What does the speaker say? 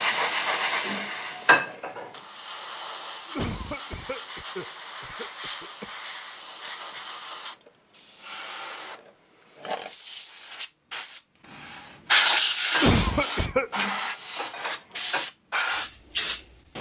(no speech)